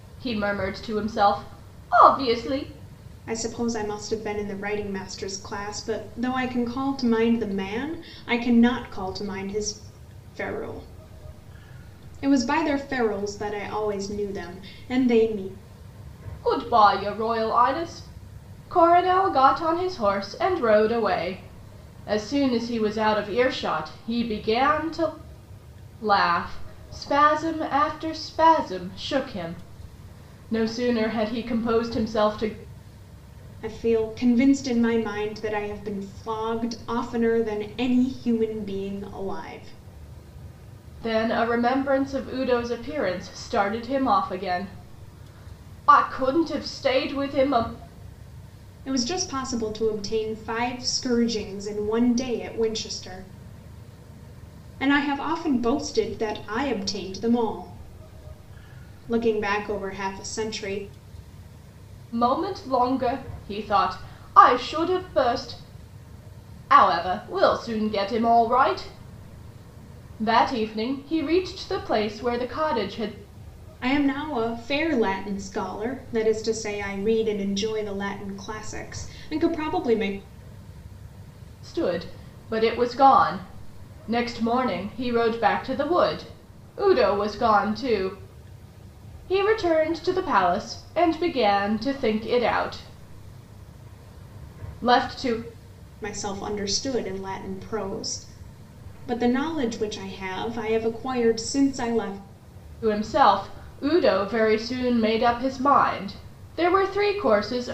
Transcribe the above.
he murmured to himself. "Obviously." I suppose I must have been in the writing master's class, but though I can call to mind the man, I cannot call to mind his ferule. It was by their ferules that I always knew them, and they me. "Goodbye, your Royal Highness." Coronel got on his horse and rode away. As soon as he was out of earshot, he began to laugh. Spasm after spasm shook him. No sooner had he composed himself to... I feel convinced in my mind that I have been flogged oftener than any human being alive. Then a remembrance of Udo's appearance started him off again. I couldn't have stayed with him a... It was just possible to obtain 5 scourgings in one day at Winchester. And I have often boasted that I obtained them all. Looking back over half a century... Moment longer, he thought. I should have burst. However, we'll soon get him all right. That evening he reached the place where the cottage had... I am now a fair Latin scholar, that is to say, I read and enjoy the Latin classics, and could probably make... stood, but it was gone. Next morning he rode back to the wood. Udo was gone too. He returned to the palace and began to think it out. Left to myself understood in Latin prose, but the knowledge which I have acquired since I left. To himself, Udo very soon made up his mind. There were 3 courses